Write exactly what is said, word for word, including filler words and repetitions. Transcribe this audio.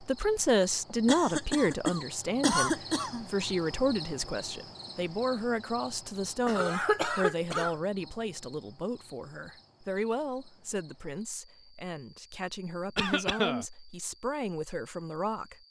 The princess did not appear to understand him, for she retorted his question. They bore her across to the stone, where they had already placed a little boat for her. "Very well," said the prince, and, catching her up in his arms, he sprang with her from the rock.